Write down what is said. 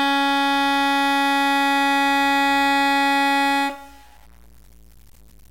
(no speech)